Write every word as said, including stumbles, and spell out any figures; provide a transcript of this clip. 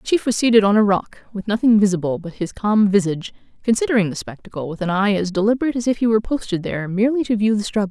Chief was seated on a rock, with nothing visible but his calm visage, considering the spectacle with an eye as deliberate as if he were posted there merely to view the struggle.